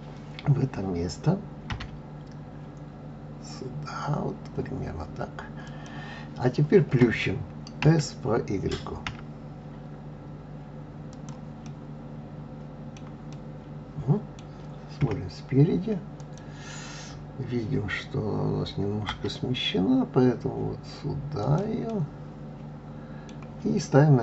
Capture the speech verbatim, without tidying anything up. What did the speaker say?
в это место. Сюда, вот примерно так. А теперь плющим S по Y. Смотрим спереди. Видим, что она у нас немножко смещена, поэтому вот сюда ее. И ставим на